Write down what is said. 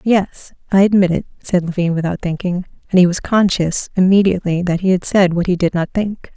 "Yes, I admit it," said Levine without thinking, and he was conscious immediately that he had said what he did not think.